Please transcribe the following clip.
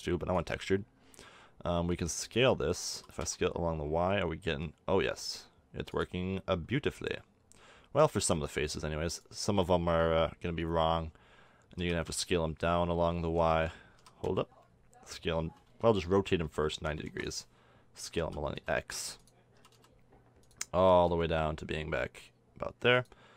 to, but I want textured. We can scale this. If I scale it along the Y, are we getting... Oh yes, it's working beautifully. Well, for some of the faces anyways. Some of them are going to be wrong, and you're going to have to scale them down along the Y. Hold up. Scale them. Well, just rotate them first 90 degrees. Scale them along the X. All the way down to being back about there.